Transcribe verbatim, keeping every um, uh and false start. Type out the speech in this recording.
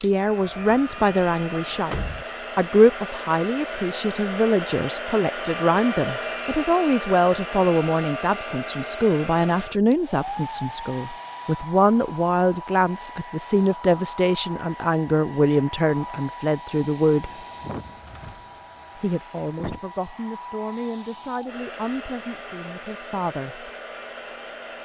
The air was rent by their angry shouts. A group of highly appreciative villagers collected round them. It is always well to follow a morning's absence from school by an afternoon's absence from school. With one wild glance at the scene of devastation and anger, William turned and fled through the wood. He had almost forgotten the stormy and decidedly unpleasant scene with his father.